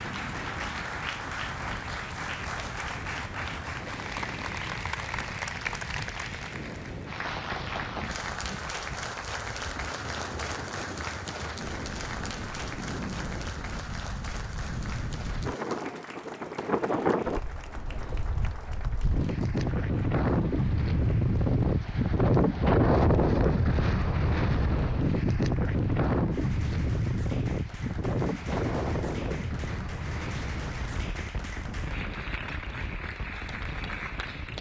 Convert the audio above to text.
(no speech)